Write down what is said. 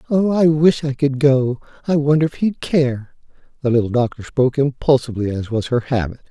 Oh, I wish I could go. I wonder if he'd care." The little doctor spoke impulsively, as was her habit.